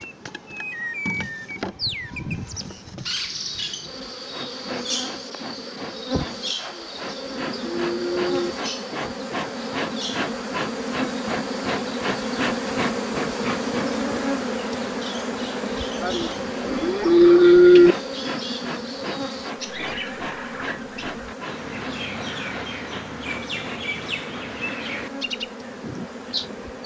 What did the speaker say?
(no speech)